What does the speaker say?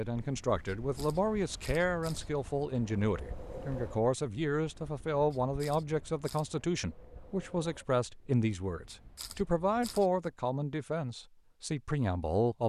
and constructed with laborious care and skillful ingenuity during a course of years to fulfill one of the objects of the Constitution, which was expressed in these words: to provide for the common defense. See Preamble of